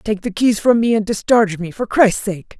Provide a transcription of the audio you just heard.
Take the keys from me and discharge me, for Christ's sake."